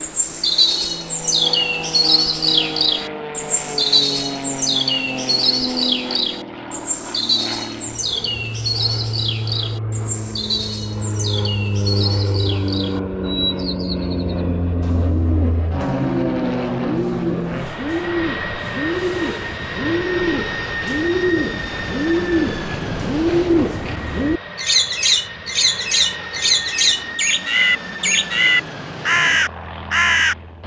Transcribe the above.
(no speech)